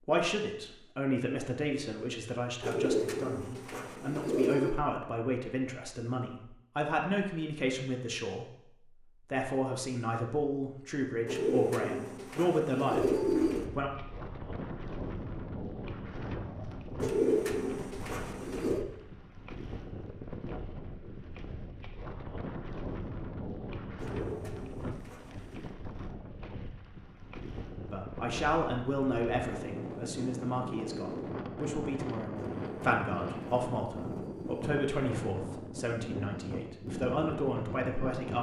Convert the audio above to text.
Why should it? Only that Mr. Davison wishes that I should have justice done me, and not to be overpowered by weight of interest and money. I've had no communication with the shore, therefore have seen neither Ball, Troubridge, or Graham, nor with the lion. But I shall and will know everything as soon as the Marquis is gone, which will be tomorrow morning. Vanguard, off Malta, October 24th, 1798. Though unadorned by the poetic